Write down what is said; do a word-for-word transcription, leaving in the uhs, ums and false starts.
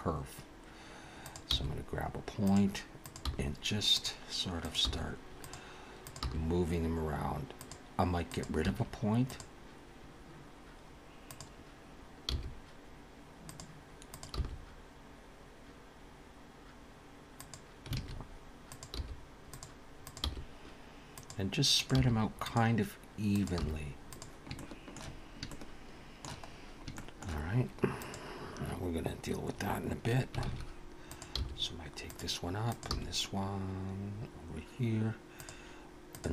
curve. So I'm going to grab a point and just sort of start moving them around. I might get rid of a point. And just spread them out kind of evenly. All right, now we're going to deal with that in a bit. So I might take this one up and this one over here.